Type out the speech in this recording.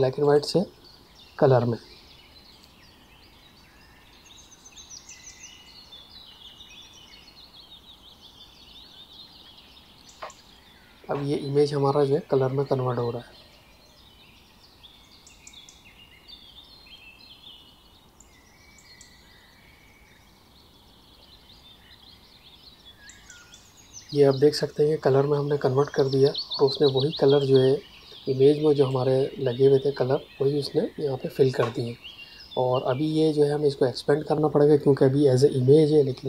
Black and white से colour में। अब ये इमेज हमारा जो है कलर में कन्वर्ट हो रहा है। ये आप देख सकते हैं कलर में हमने कन्वर्ट कर दिया और उसने वही कलर जो है इमेज में जो हमारे लगे हुए थे कलर वही उसने यहाँ पे फिल कर दिए। और अभी ये जो है हमें इसको एक्सपेंड करना पड़ेगा क्योंकि अभी एज ए इमेज है, लेकिन